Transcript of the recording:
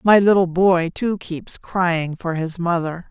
My little boy, too, keeps crying for his mother.